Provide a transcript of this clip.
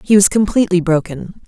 He was completely broken.